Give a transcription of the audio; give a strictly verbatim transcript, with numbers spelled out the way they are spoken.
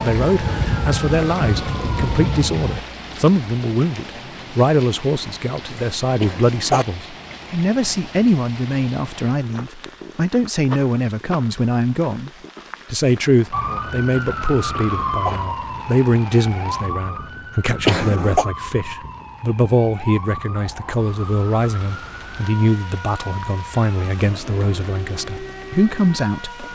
They rode as for their lives in complete disorder. Some of them were wounded. Riderless horses galloped at their side with bloody saddles. I never see anyone remain after I leave. I don't say no one ever comes when I am gone. To say truth, they made but poor speed of it by now, labouring dismally as they ran, and catching for their breath like fish. But above all, he had recognised the colours of Earl Risingham, and he knew that the battle had gone finally against the Rose of Lancaster. Who comes out?